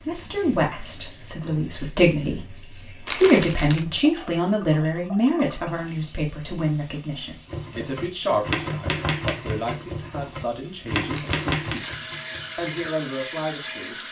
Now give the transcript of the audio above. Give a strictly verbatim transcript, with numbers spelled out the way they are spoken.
"Mister West," said Louise with dignity, "we are depending chiefly on the literary merit of our newspaper to win recognition." "It's a bit sharp, but we're likely to have sudden changes every season. And here under a flag of truce